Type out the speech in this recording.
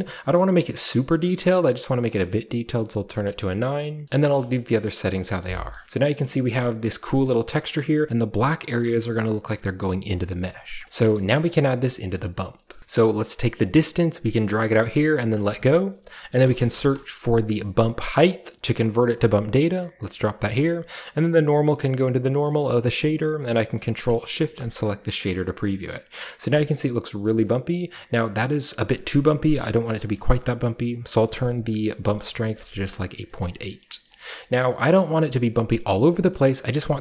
I don't want to make it super detailed. I just want to make it a bit detailed, so I'll turn it to a 9, and then I'll leave the other settings how they are. So now you can see we have this cool little texture here, and the black areas are going to look like they're going into the mesh. So now we can add this into the bump. So let's take the distance, we can drag it out here and then let go. And then we can search for the bump height to convert it to bump data. Let's drop that here. And then the normal can go into the normal of the shader, and I can Control Shift and select the shader to preview it. So now you can see it looks really bumpy. Now that is a bit too bumpy. I don't want it to be quite that bumpy. So I'll turn the bump strength to just like a 0.8. Now I don't want it to be bumpy all over the place. I just want